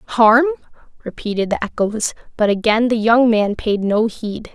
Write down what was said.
"Harm?" repeated the echoes, but again the young man paid no heed.